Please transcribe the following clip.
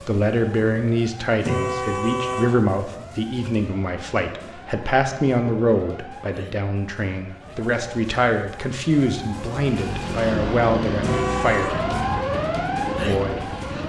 The letter bearing these tidings had reached Rivermouth the evening of my flight, had passed me on the road by the down train. The rest retired, confused and blinded by our well-directed fire. Boy,